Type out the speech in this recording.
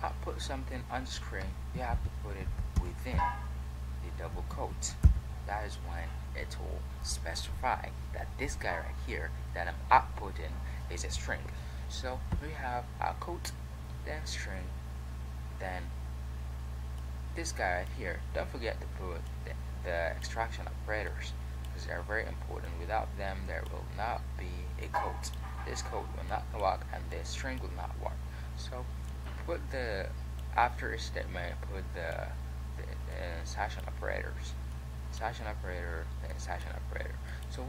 put something on screen, you have to put it within the double quote. That is when it will specify that this guy right here that I'm outputting is a string. So we have our quote, then string, then this guy right here. Don't forget to put the extraction operators, because they are very important. Without them, there will not be a quote. This quote will not work, and this string will not work. So put the after statement, put the insertion operators, insertion operator, the insertion operator. So